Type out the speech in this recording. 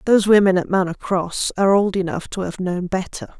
Those women at Manor Cross are old enough to have known better.